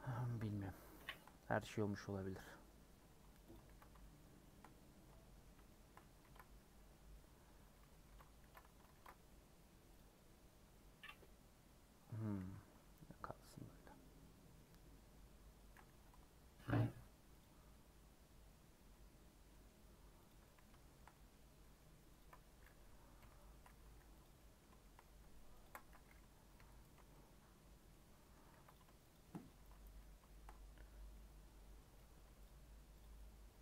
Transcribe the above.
Bilmiyorum. Her şey olmuş olabilir. Kalsın böyle.